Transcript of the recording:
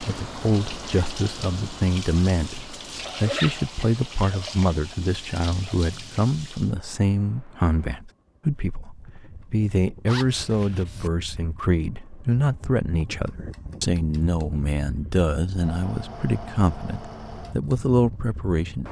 but the cold justice of the thing demanded that she should play the part of mother to this child who had come from the same convent. Good people, be they ever so diverse in creed, do not threaten each other. Say no man does, and I was pretty confident that with a little preparation